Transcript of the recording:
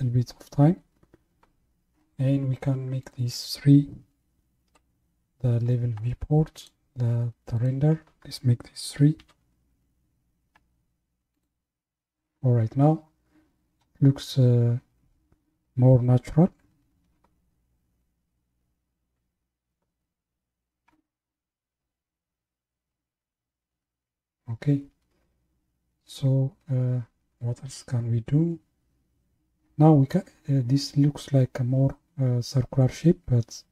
little bit of time, and we can make these 3 the level viewport, the render. Let's make these 3. All right, now looks more natural. Okay, so what else can we do? Now we can this looks like a more circular shape, but